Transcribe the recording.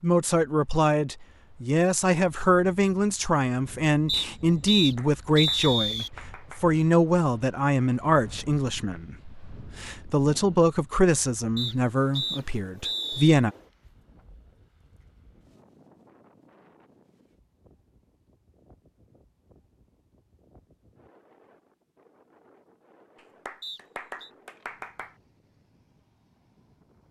Mozart replied, "Yes, I have heard of England's triumph, and indeed with great joy, for you know well that I am an arch Englishman." The little book of criticism never appeared. Vienna.